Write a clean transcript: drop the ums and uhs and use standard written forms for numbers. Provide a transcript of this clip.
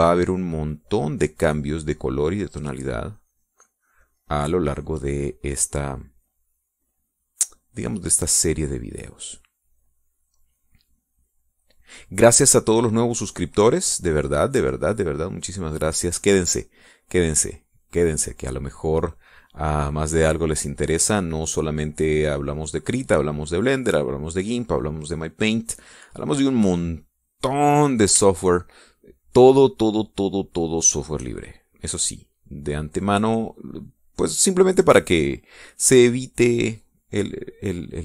va a haber un montón de cambios de color y de tonalidad a lo largo de esta, digamos, de esta serie de videos. Gracias a todos los nuevos suscriptores, de verdad, muchísimas gracias. Quédense, que a lo mejor a más de algo les interesa. No solamente hablamos de Krita, hablamos de Blender, hablamos de GIMP, hablamos de MyPaint, hablamos de un montón de software, todo software libre. Eso sí, de antemano, pues simplemente para que se evite el